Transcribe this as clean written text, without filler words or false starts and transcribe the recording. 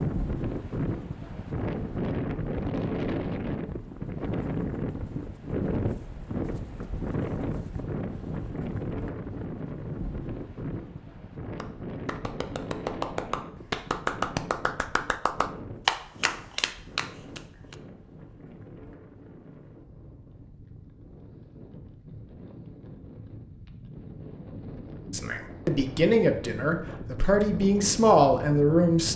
The beginning of dinner, the party being small and the rooms